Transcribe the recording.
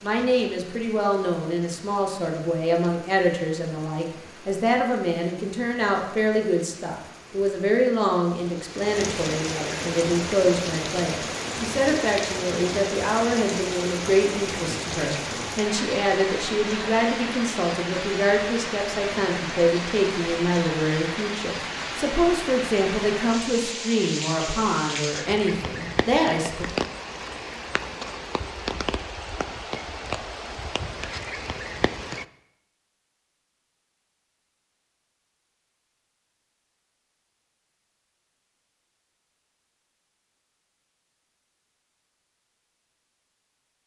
My name is pretty well known in a small sort of way among editors and the like as that of a man who can turn out fairly good stuff. It was a very long and explanatory letter that enclosed my play. She said affectionately that the hour had been one of great interest to her, and she added that she would be glad to be consulted with regard to the steps I contemplated taking in my literary future. Suppose, for example, they come to a stream or a pond or anything. That, I suppose.